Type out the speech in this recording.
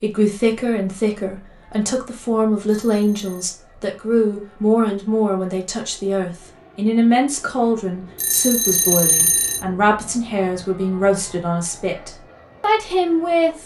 It grew thicker and thicker, and took the form of little angels that grew more and more when they touched the earth. In an immense cauldron, soup was boiling, and rabbits and hares were being roasted on a spit. "Fight him with